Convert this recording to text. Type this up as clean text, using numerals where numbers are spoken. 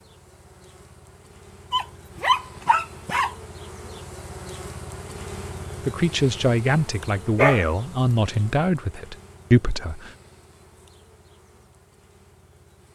The creatures gigantic like the whale are not endowed with it. Jupiter